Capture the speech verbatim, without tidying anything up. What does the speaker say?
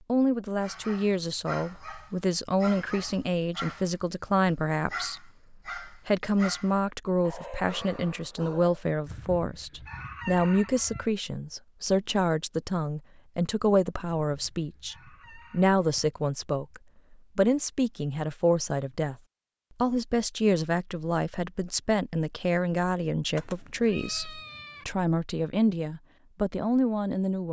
Only with the last two years or so, with his own increasing age and physical decline perhaps, had come this marked growth of passionate interest in the welfare of the forest. Now mucus secretions surcharged the tongue and took away the power of speech. Now the sick one spoke, but in speaking had a foresight of death. All his best years of active life had been spent in the care and guardianship of trees, Trimurti of India, but the only one in the New World